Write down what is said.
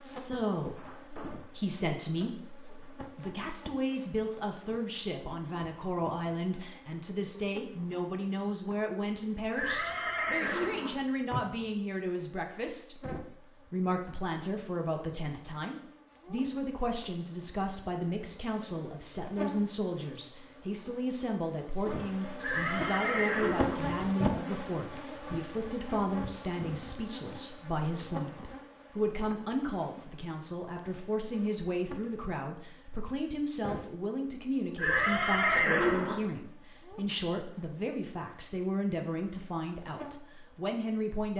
So, he said to me, the castaways built a third ship on Vanikoro Island, and to this day, nobody knows where it went and perished. Very strange Henry not being here to his breakfast, remarked the planter for about the 10th time. These were the questions discussed by the mixed council of settlers and soldiers, hastily assembled at Port Ing and presided over by the commandant of the fort, the afflicted father standing speechless by his side, who had come uncalled to the council after forcing his way through the crowd, proclaimed himself willing to communicate some facts worth their hearing. In short, the very facts they were endeavoring to find out. When Henry pointed